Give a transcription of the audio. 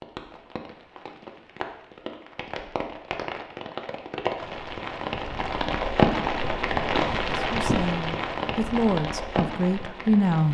With lords of great renown.